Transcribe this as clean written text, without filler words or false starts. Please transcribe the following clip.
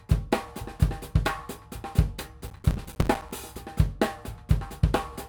(no speech)